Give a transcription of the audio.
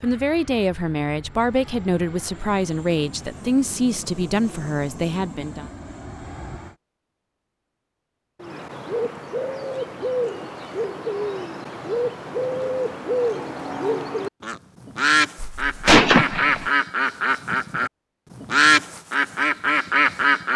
From the very day of her marriage, Barbaik had noted with surprise and rage that things ceased to be done for her as they had been done.